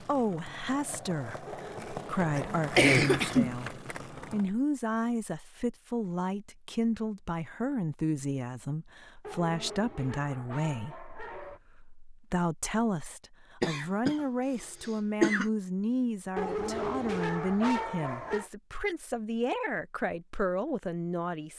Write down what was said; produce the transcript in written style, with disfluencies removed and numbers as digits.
Oh, Hester, cried Arthur Dimmesdale, in whose eyes a fitful light kindled by her enthusiasm flashed up and died away. Thou tellest of running a race to a man whose knees are tottering beneath him. "Is the Prince of the Air," cried Pearl with a naughty